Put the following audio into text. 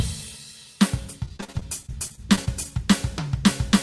(no speech)